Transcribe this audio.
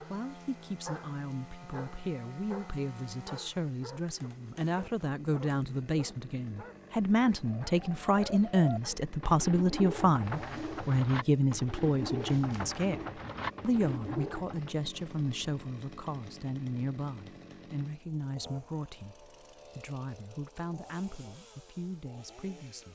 While he keeps an eye on the people up here, we'll pay a visit to Shirley's dressing room, and after that go down to the basement again." Had Manton taken fright in earnest at the possibility of fire, or had he given his employees a genuine scare? In the yard we caught a gesture from the chauffeur of a car standing nearby and recognized McGrorty, the driver who'd found the Emperor a few days previously.